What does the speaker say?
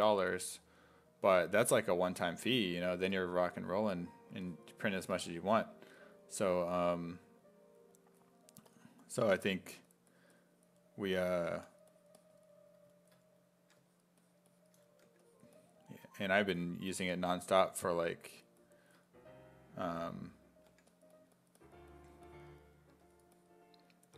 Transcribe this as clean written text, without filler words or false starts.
but that's like a one-time fee, you know, then you're rock and rolling and print as much as you want. So so I think we and I've been using it nonstop for like